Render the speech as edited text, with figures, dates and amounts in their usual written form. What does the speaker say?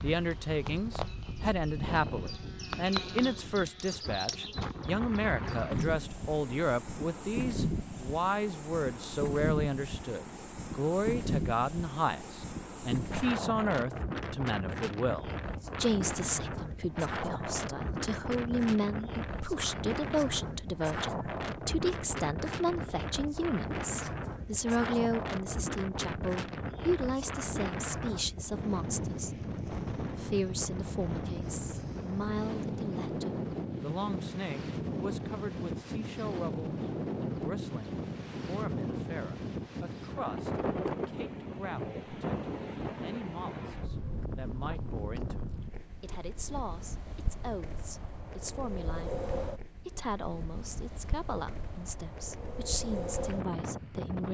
The undertakings had ended happily, and in its first dispatch, Young America addressed Old Europe with these wise words so rarely understood: "Glory to God in the highest, and peace on earth to men of good will." James II could not be hostile to holy men who pushed their devotion to the Virgin to the extent of manufacturing humans. The Seraglio in the Sistine Chapel utilized the same species of monsters, fierce in the former case, mild in the latter. The long snake was covered with seashell rubble and bristling with foraminifera, a crust of caked gravel detectable from any mollusks that might bore into it. It had its laws, its oaths, its formulae. It had almost its Kabbalah in steps, which seems to invite the